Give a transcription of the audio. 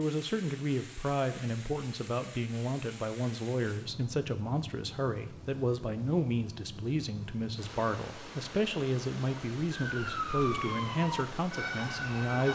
There was a certain degree of pride and importance about being wanted by one's lawyers in such a monstrous hurry that was by no means displeasing to Mrs. Bartle, especially as it might be reasonably supposed to enhance her consequence in the eyes